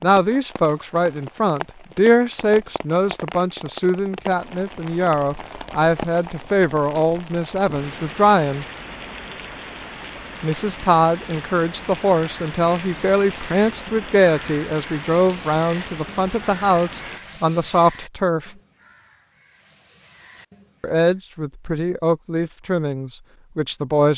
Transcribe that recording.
Now these folks right in front, dear sakes knows the bunch of soothin' catnip and yarrow I've had to favor old Mis' Evans with dryin'." Mrs. Todd encouraged the horse until he fairly pranced with gaiety as we drove round to the front of the house on the soft turf, edged with pretty oak leaf trimmings, which the boys